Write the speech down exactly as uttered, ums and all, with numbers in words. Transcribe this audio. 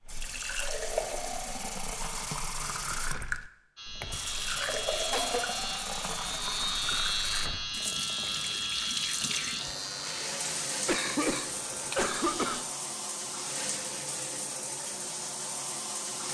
(no speech)